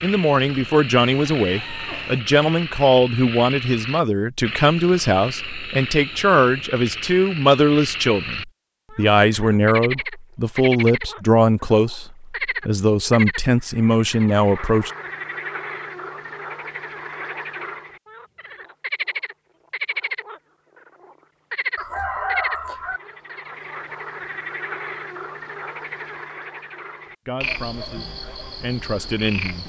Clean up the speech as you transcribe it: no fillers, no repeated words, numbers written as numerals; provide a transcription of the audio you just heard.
In the morning, before Johnny was awake, a gentleman called who wanted his mother to come to his house and take charge of his 2 motherless children. The eyes were narrowed, the full lips drawn close, as though some tense emotion now approached. God promises and trusted in him.